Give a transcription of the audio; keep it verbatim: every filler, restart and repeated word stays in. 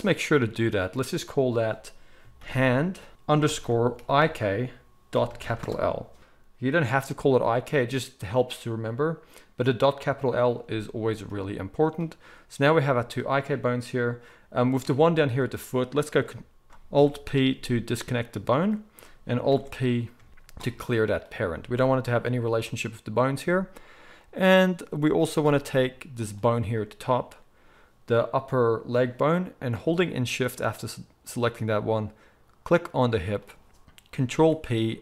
Make sure to do that. Let's just call that hand underscore ik dot capital L. You don't have to call it I K, it just helps to remember, but the dot capital L is always really important. So now we have our two I K bones here. Um, with the one down here at the foot, let's go Alt P to disconnect the bone and Alt P to clear that parent. We don't want it to have any relationship with the bones here. And we also want to take this bone here at the top, the upper leg bone, and holding in shift after selecting that one, click on the hip, Control P,